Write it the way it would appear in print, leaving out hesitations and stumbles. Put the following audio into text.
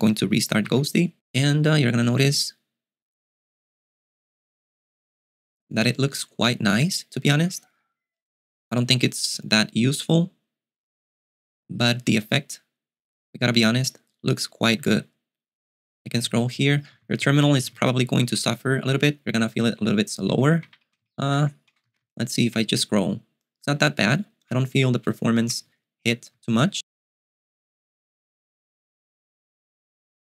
going to restart Ghosty, and you're going to notice that it looks quite nice, to be honest. I don't think it's that useful, but the effect, we gotta be honest, looks quite good. I can scroll here. Your terminal is probably going to suffer a little bit. You're gonna feel it a little bit slower. Let's see if I just scroll. It's not that bad. I don't feel the performance hit too much.